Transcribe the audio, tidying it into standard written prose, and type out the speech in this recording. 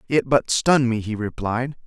"It but stunned me," he replied.